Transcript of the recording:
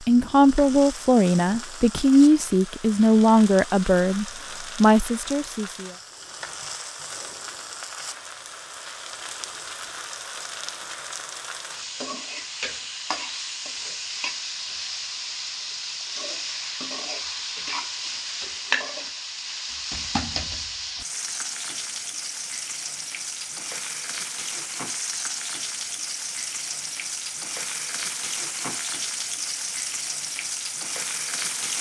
Incomparable Florina, the king you seek is no longer a bird. My sister Sucia.